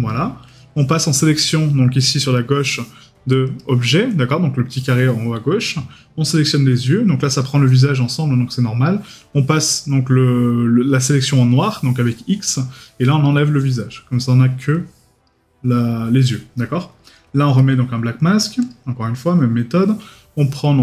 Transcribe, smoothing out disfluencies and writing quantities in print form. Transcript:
Voilà. On passe en sélection, donc ici sur la gauche de objet, d'accord, donc le petit carré en haut à gauche. On sélectionne les yeux, donc là ça prend le visage ensemble, donc c'est normal. On passe donc la sélection en noir, donc avec X, et là on enlève le visage. Comme ça on n'a que les yeux, d'accord. Là on remet donc un black mask, encore une fois, même méthode. On prend donc